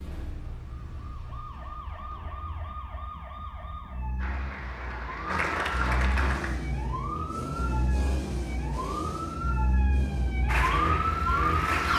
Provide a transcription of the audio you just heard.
(no speech)